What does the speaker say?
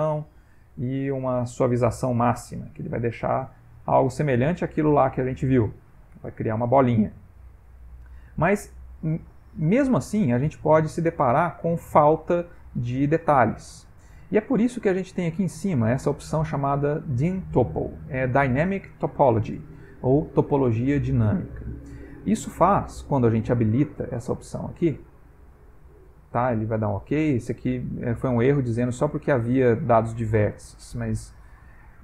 e uma suavização máxima, que ele vai deixar algo semelhante àquilo lá que a gente viu. Vai criar uma bolinha. Mas, mesmo assim, a gente pode se deparar com falta de detalhes. E é por isso que a gente tem aqui em cima essa opção chamada DynTopo, Dynamic Topology, ou topologia dinâmica. Isso faz, quando a gente habilita essa opção aqui, tá? Ele vai dar um OK. Esse aqui foi um erro dizendo só porque havia dados de vértices, mas